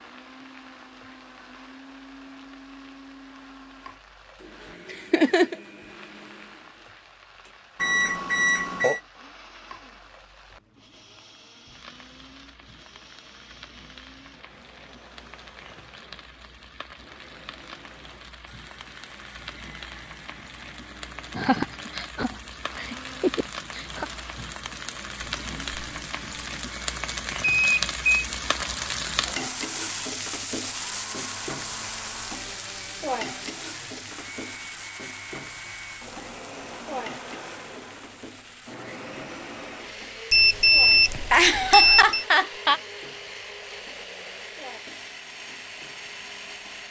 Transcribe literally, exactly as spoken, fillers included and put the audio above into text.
What? What? What? What?